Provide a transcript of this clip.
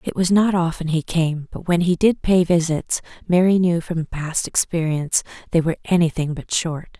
It was not often he came, but when he did pay visits, Mary knew from past experience they were anything but short.